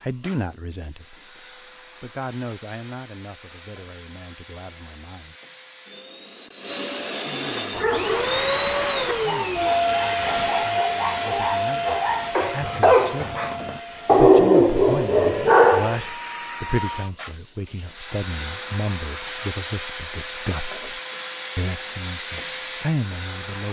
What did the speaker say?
I do not resent it. But God knows I am not enough of a literary man to go out of my mind. What? The Privy Councillor, waking up suddenly, mumbled with a whisper of disgust. Your Excellency, I am only the